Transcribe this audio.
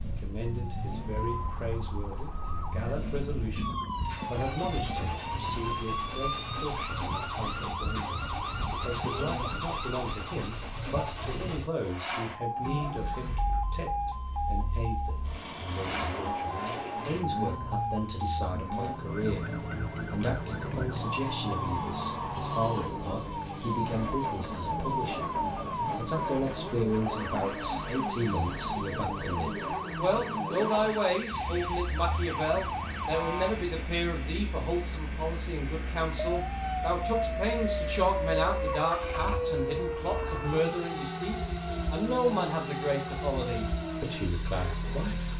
He commended his very praiseworthy gallant resolution, but admonished him to proceed with greater caution to encounter dangers, as his life did not belong to him, but to all those who had need of him to protect and aid them in their misfortunes. Ainsworth had then to decide upon a career, and acting upon the suggestion of Ebers, his father-in-law, he began business as a publisher, but after an experience of about 18 months he abandoned it. Well, go thy ways, old Nick Machiavel. There will never be the peer of thee for wholesome policy and good counsel. Thou tookst pains to chalk men out the dark paths and hidden plots of murder and deceit, and no man has the grace to follow thee. But she replied, Wife,